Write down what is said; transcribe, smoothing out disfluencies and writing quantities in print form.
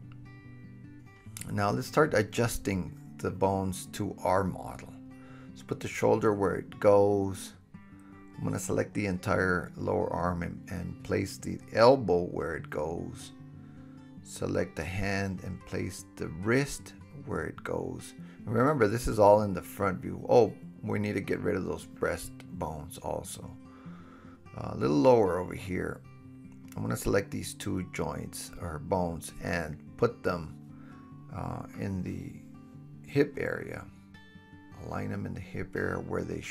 Now let's start adjusting the bones to our model. Let's put the shoulder where it goes. I'm going to select the entire lower arm and place the elbow where it goes. Select the hand and place the wrist where it goes. Remember, this is all in the front view. Oh, we need to get rid of those breast bones also. A little lower over here. I'm going to select these two joints or bones and put them in the hip area. Align them in the hip area where they